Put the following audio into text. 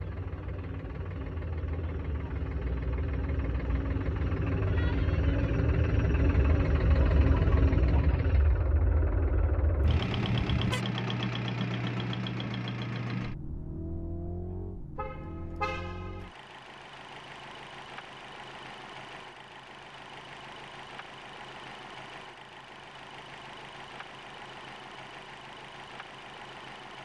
(no speech)